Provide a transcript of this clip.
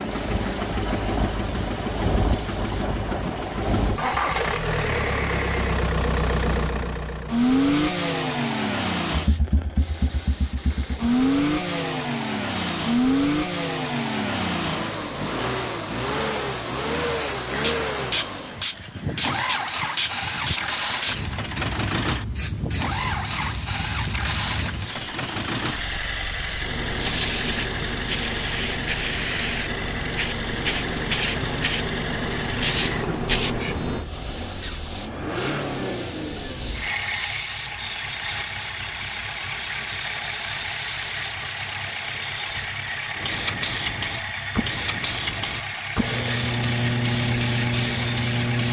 (no speech)